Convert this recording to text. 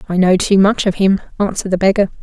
"I know too much of him," answered the beggar.